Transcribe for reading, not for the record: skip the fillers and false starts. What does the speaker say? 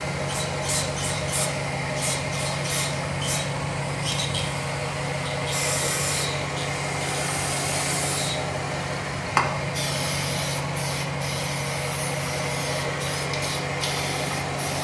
(no speech)